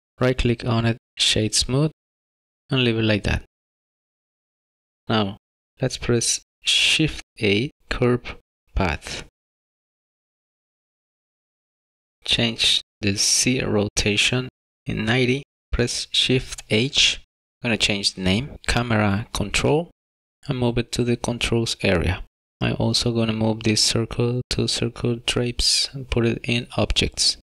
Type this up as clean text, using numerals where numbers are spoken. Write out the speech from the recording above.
right click on it, shade smooth, and leave it like that. Now let's press Shift A, curve path. Change the Z rotation in 90, press Shift H. I'm going to change the name, camera control, and move it to the controls area. I'm also going to move this circle to circle drapes and put it in objects.